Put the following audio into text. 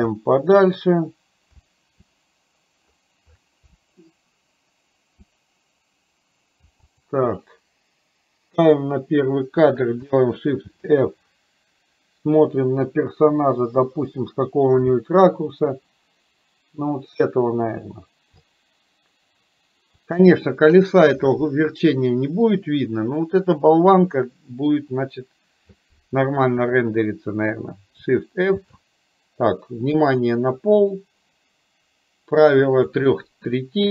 подальше. Так. Ставим на первый кадр, делаем Shift-F. Смотрим на персонажа, допустим, с какого-нибудь ракурса. Ну вот с этого, наверное. Конечно, колеса этого вертения не будет видно, но вот эта болванка будет, значит, нормально рендериться, наверное. Shift-F. Так, внимание на пол. Правило 3/3.